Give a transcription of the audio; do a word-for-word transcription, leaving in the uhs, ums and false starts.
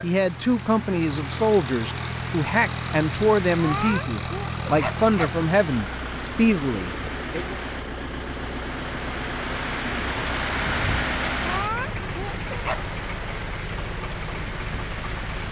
He had two companies of soldiers who hacked and tore them in pieces, like thunder from heaven, speedily. It